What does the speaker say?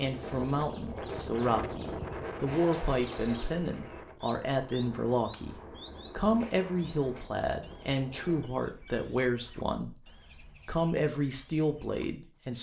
and from mountain so rocky, the warpipe and pennon are at Inverlochy. Come every hill plaid and true heart that wears one, come every steel blade